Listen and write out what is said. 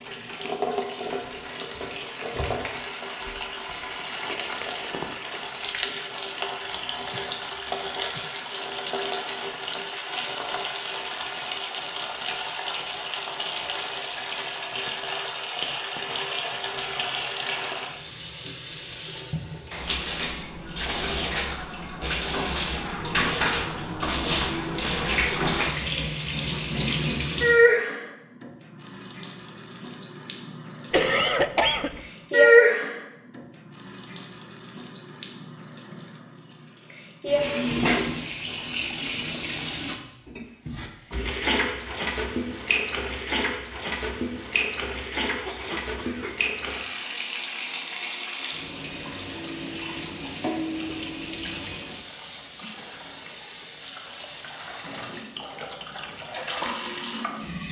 (no speech)